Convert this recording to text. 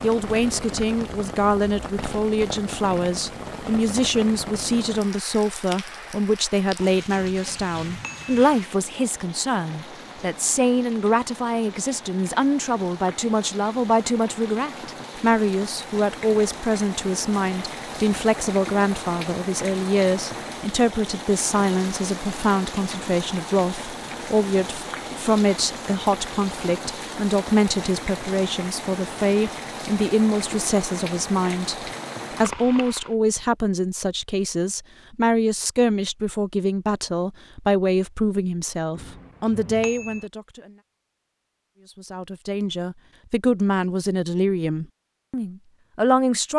The old wainscoting was garlanded with foliage and flowers. The musicians were seated on the sofa on which they had laid Marius down. And life was his concern, that sane and gratifying existence untroubled by too much love or by too much regret. Marius, who had always present to his mind the inflexible grandfather of his early years, interpreted this silence as a profound concentration of wrath, augured from it a hot conflict, and augmented his preparations for the fray in the inmost recesses of his mind. As almost always happens in such cases, Marius skirmished before giving battle, by way of proving himself. On the day when the doctor announced Marius was out of danger, the good man was in a delirium. A longing strong